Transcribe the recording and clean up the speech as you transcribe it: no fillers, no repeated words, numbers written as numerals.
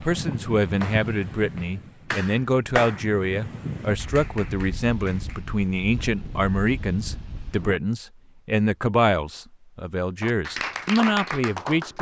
Persons who have inhabited Brittany, and then go to Algeria, are struck with the resemblance between the ancient Armoricans, the Britons, and the Kabyles of Algiers. The monopoly of great